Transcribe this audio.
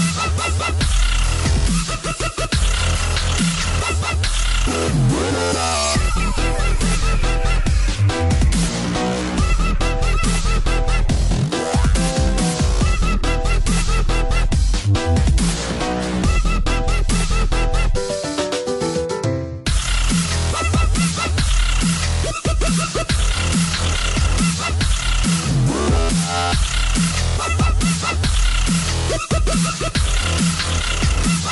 (no speech)